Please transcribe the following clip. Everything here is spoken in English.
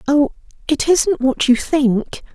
Oh, it isn't what you think.